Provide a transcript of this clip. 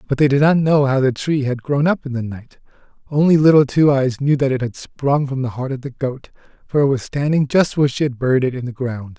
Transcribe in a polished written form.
But they did not know how the tree had grown up in the night. Only Little Two-Eyes knew that it had sprung from the heart of the goat, for it was standing just where she had buried it in the ground.